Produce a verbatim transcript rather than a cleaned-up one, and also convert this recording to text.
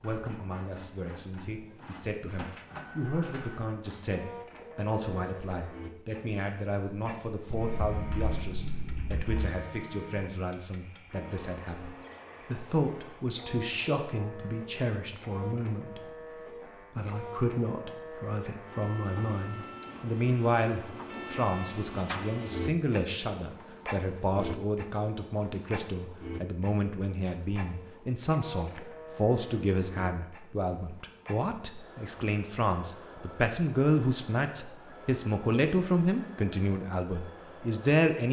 Welcome among us, Your Excellency, he said to him. You heard what the Khan just said. Then also my reply. Let me add that I would not for the four thousand piastres at which I had fixed your friend's ransom that this had happened. The thought was too shocking to be cherished for a moment, but I could not drive it from my mind. In the meanwhile, France was considering the singular shudder that had passed over the Count of Monte Cristo at the moment when he had been, in some sort, forced to give his hand to Albert. What? Exclaimed Franz. The peasant girl who snatched his mocoletto from him? Continued Albert. Is there any